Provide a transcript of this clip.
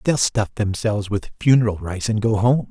they'll stuff themselves with funeral rice and go home.